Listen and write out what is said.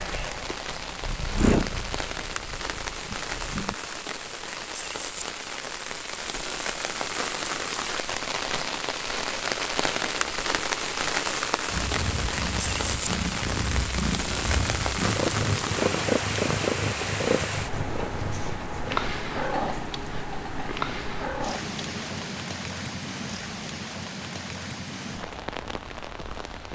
(no speech)